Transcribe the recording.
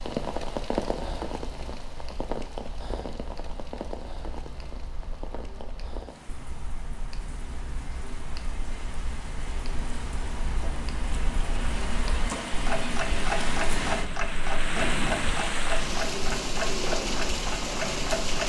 (no speech)